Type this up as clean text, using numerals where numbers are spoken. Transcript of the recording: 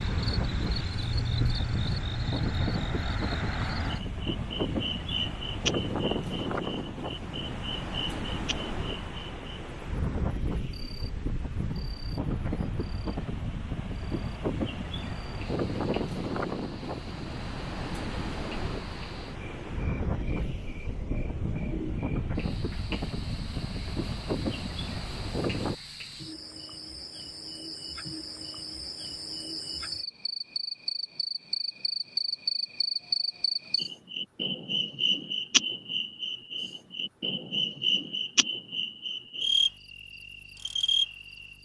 (no speech)